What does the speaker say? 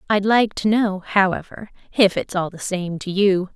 I'd like to know, however, if it's all the same to you.